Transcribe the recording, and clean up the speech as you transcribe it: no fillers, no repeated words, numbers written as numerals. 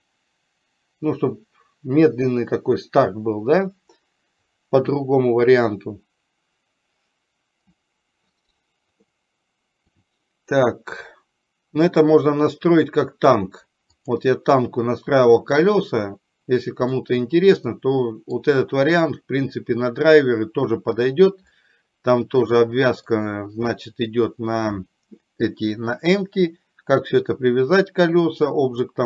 Ну, чтобы медленный такой старт был, да? По другому варианту. Так. Ну, это можно настроить как танк. Вот я танку настраивал колеса. Если кому-то интересно, то вот этот вариант, в принципе, на драйверы тоже подойдет. Там тоже обвязка, значит, идет на empty. Как все это привязать колеса, обжиг там.